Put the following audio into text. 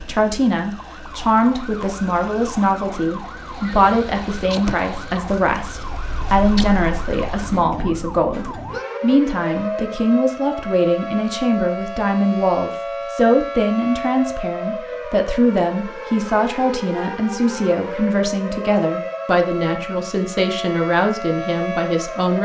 Troutina, charmed with this marvelous novelty, bought it at the same price as the rest, adding generously a small piece of gold. Meantime, the king was left waiting in a chamber with diamond walls, so thin and transparent that through them he saw Troutina and Soussio conversing together. By the natural sensation aroused in him by his own